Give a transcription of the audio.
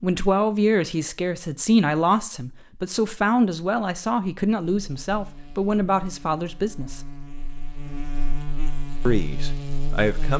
When 12 years he scarce had seen, I lost him, but so found as well I saw he could not lose himself, but went about his father's business. Breeze, I have come